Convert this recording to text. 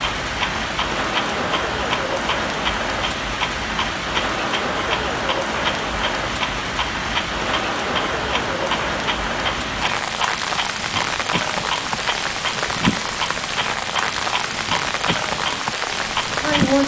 I want